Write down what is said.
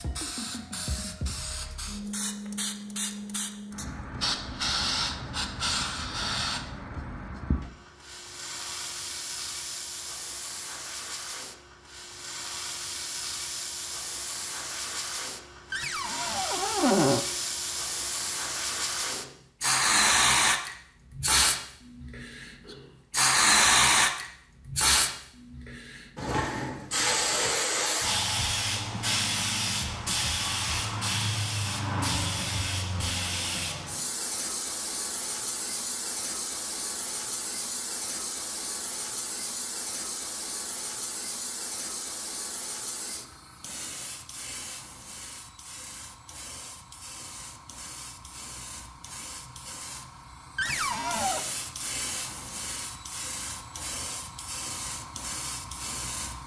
(no speech)